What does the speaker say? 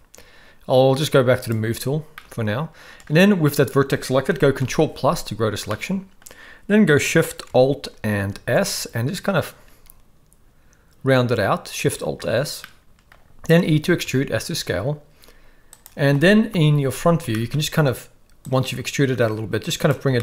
I'll just go back to the move tool for now. And then with that vertex selected, go Control+ to grow the selection. Then go Shift Alt and S and just kind of round it out. Shift Alt S. Then E to extrude, S to scale. And then in your front view, you can just kind of, once you've extruded that a little bit, just kind of bring it